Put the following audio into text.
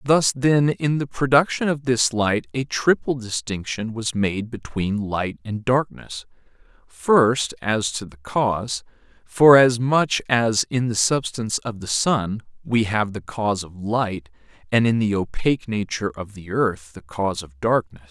Thus then, in the production of this light, a triple distinction was made between light and darkness. First, as to the cause, for as much as in the substance of the sun we have the cause of light, and in the opaque nature of the earth the cause of darkness.